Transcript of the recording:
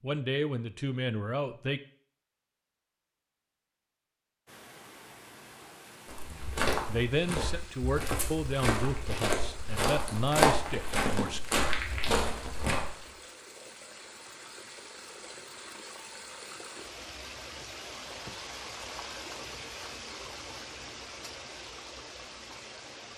One day when the two men were out, they... They then set to work to pull down both the huts and left nigh sticks for skirts.